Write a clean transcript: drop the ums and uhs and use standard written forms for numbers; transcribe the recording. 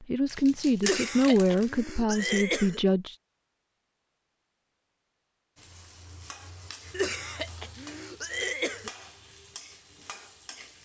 It was conceded that nowhere could the Palisades be judged.